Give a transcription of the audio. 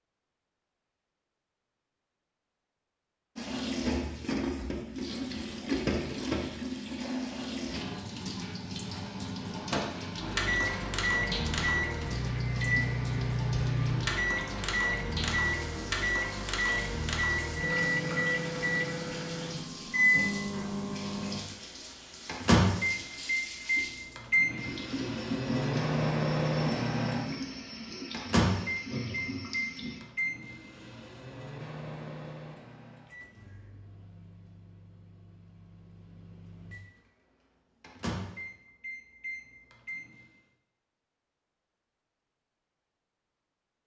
(no speech)